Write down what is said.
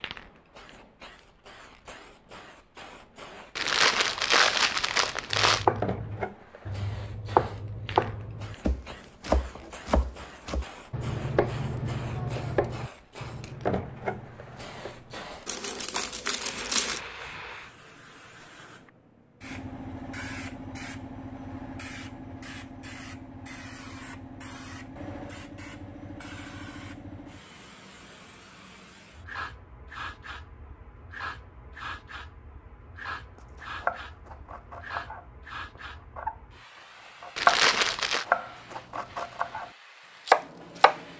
(no speech)